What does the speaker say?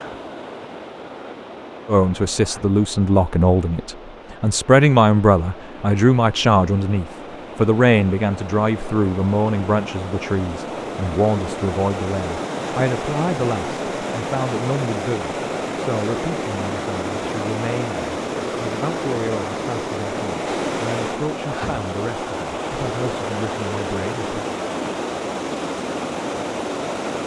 to assist the loosened lock in holding it, and spreading my umbrella, I drew my charge underneath, for the rain began to drive through the moaning branches of the trees, and warned us to avoid the rain. I had applied the last, and found that none would do, so repeating myself I should remain there, I was about to hurry over as fast as I could, when an approaching sound arrested me, as I most of the written in my brain.